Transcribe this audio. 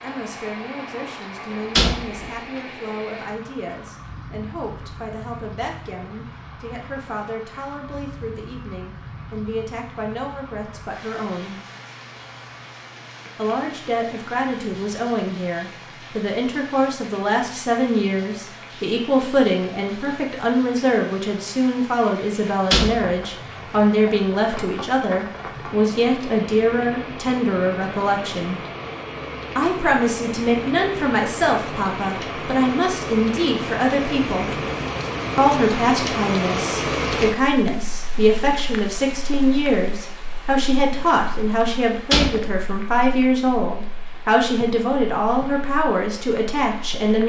I must spare no exertions to maintain this happier flow of ideas, and hoped, by the help of backgammon, to get her father tolerably through the evening, and be attacked by no regrets but her own. A large debt of gratitude was owing here. For the intercourse of the last 7 years, the equal footing and perfect unreserve which had soon followed Isabella's marriage, on their being left to each other, was yet a dearer, tenderer recollection. "I promise you to make none for myself, papa, but I must indeed for other people," called her past kindness, the affection of 16 years, how she had taught and how she had played with her from 5 years old, how she had devoted all her powers to attach and